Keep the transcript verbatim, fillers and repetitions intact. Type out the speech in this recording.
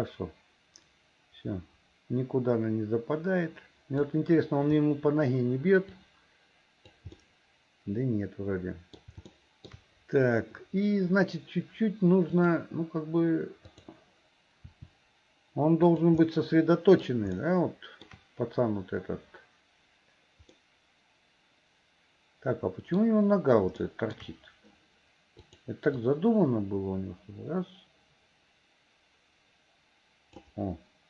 Хорошо. Все. Никуда она не западает. Мне вот интересно, он ему по ноге не бьет? Да нет, вроде. Так, и значит чуть-чуть нужно, ну как бы, он должен быть сосредоточенный, да, вот пацан вот этот. Так, а почему его нога вот эта торчит? Это так задумано было у него. Раз. О,